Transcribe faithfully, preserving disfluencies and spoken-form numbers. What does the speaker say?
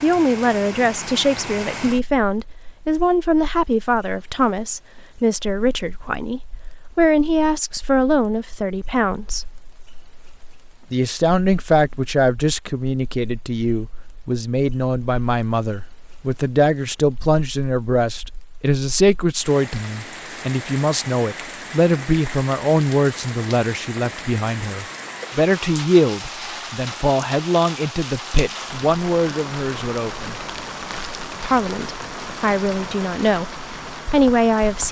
The only letter addressed to Shakespeare that can be found is one from the happy father of Thomas, Mister Richard Quiney, wherein he asks for a loan of thirty pounds. The astounding fact which I have just communicated to you was made known by my mother, with the dagger still plunged in her breast. It is a sacred story to me, and if you must know it, let it be from her own words in the letter she left behind her. Better to yield than fall headlong into the pit one word of hers would open. Parliament. I really do not know. Anyway, I have